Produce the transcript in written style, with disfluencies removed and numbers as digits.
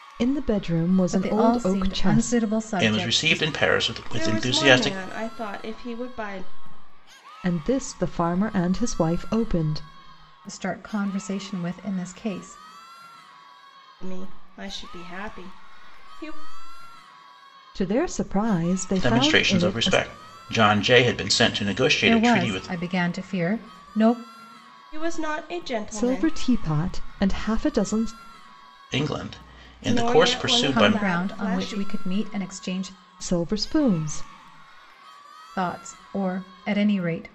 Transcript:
In the bedroom was an old oak chest, and was received in Paris with enthusiastic... There was one man I thought if he would buy... And this the farmer and his wife opened. To start conversation with in this case. I should be happy. To their surprise, they demonstrations of respect. John Jay had been sent to negotiate a treaty with... I began to fear. Nope. He was not a gentleman. Silver teapot and half a dozen... England. In the course pursued by... ground on which we could meet and exchange... silver spoons. Thoughts, or, at any rate,